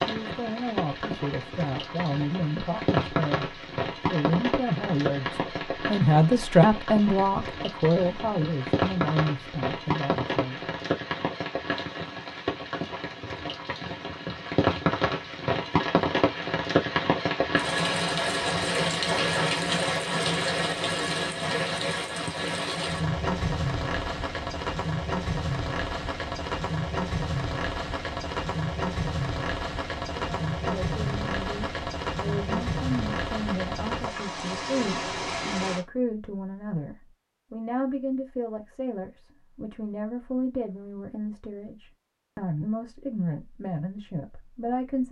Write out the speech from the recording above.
And had the strap and block, a coil of halyards, and a line stout and body. To one another. We now begin to feel like sailors, which we never fully did when we were in the steerage. I'm the most ignorant man in the ship, but I consider